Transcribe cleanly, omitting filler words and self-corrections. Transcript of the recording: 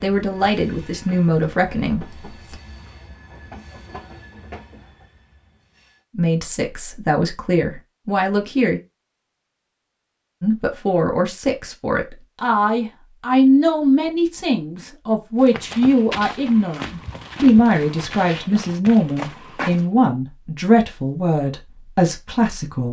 They were delighted with this new mode of reckoning. Made 6. That was clear. Why, look here. But 4 or 6 for it. I know many things of which you are ignorant. Mary described Mrs. Norman in one dreadful word as classical.